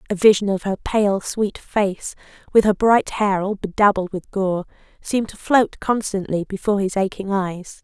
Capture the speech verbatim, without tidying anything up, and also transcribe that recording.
A vision of her pale, sweet face, with her bright hair all bedabbled with gore, seemed to float constantly before his aching eyes.